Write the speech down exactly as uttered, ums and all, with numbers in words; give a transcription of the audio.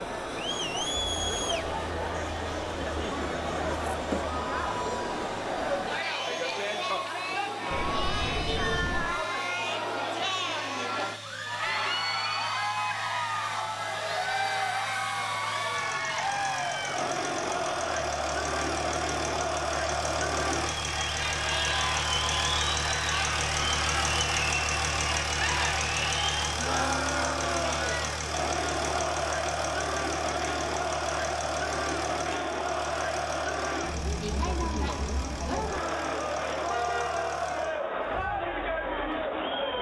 (no speech)